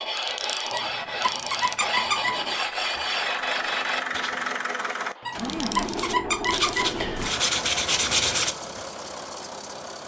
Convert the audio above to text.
(no speech)